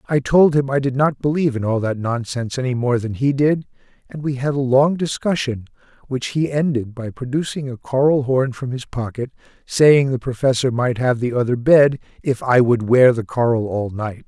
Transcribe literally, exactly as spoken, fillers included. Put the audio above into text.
I told him I did not believe in all that nonsense any more than he did, and we had a long discussion, which he ended by producing a coral horn from his pocket, saying the professor might have the other bed if I would wear the coral all night.